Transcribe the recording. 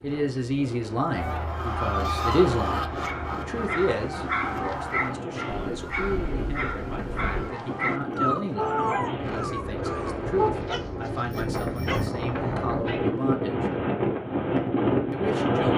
it is as easy as lying, because it is lying. The truth is, of course, that Mr. Shaw is cruelly hampered by the fact that he cannot tell any lie unless he thinks it is the truth. I find myself under the same intolerable bondage. I wish Joe